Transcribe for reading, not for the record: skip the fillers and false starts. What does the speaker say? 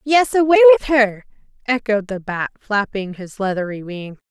"Yes, away with her!" echoed the Bat, flapping his leathery wings.